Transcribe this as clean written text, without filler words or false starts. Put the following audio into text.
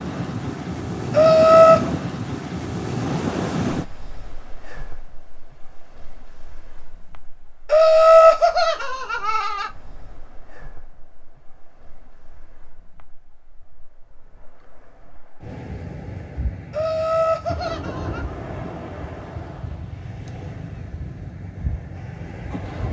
(no speech)